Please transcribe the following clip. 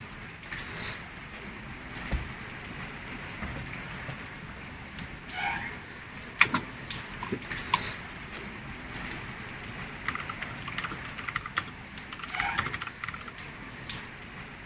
(no speech)